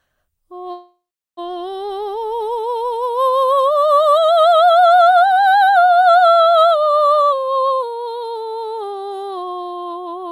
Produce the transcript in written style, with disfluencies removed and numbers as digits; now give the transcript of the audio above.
(no speech)